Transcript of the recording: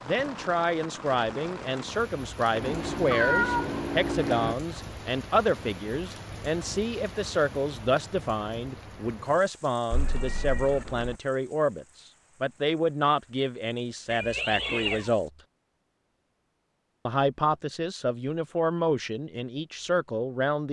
Then try inscribing and circumscribing squares, hexagons, and other figures, and see if the circles thus defined would correspond to the several planetary orbits, but they would not give any satisfactory result. The hypothesis of uniform motion in each circle round the